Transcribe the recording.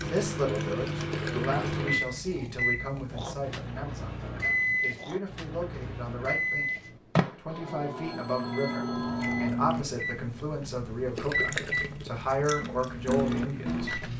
This little village, the last we shall see till we come within sight of the Amazon, is beautifully located on the right bank, 25 feet above the river, and opposite the confluence of the Rio Coca, to hire or cajole the Indians.